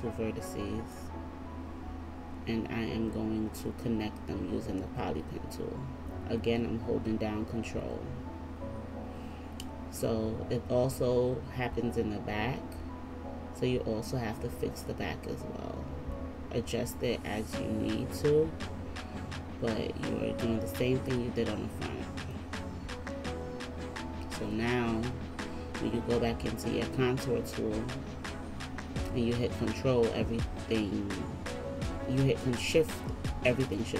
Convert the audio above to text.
two vertices, and I am going to connect them using the poly pen tool. Again, I'm holding down Control. So it also happens in the back, so you also have to fix the back as well. Adjust it as you need to, but you are doing the same thing you did on the front. So now when you go back into your contour tool and you hit Control, everything, you hit Shift, everything should